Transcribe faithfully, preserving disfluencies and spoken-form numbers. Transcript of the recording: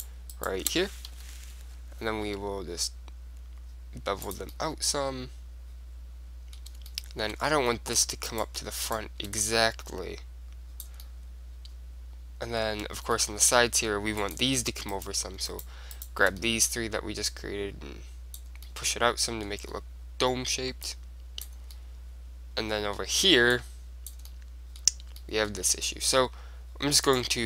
right here, and then we will just bevel them out some. Then I don't want this to come up to the front exactly. And then, of course, on the sides here, we want these to come over some. So grab these three that we just created and push it out some to make it look dome-shaped. And then over here, we have this issue. So I'm just going to